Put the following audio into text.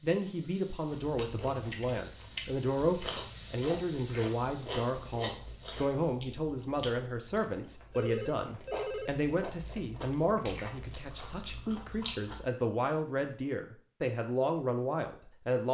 Then he beat upon the door with the butt of his lance, and the door opened, and he entered into the wide, dark hall. Going home, he told his mother and her servants what he had done, and they went to see and marveled that he could catch such fleet creatures as the wild red deer. They had long run wild, and had long